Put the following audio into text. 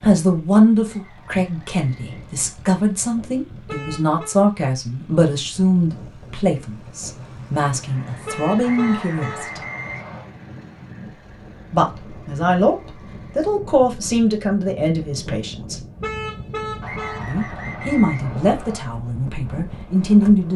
Has the wonderful Craig Kennedy discovered something? It was not sarcasm, but assumed playfulness, masking a throbbing curiosity. But, as I looked, little Corf seemed to come to the end of his patience. He might have left the towel in the paper, intending to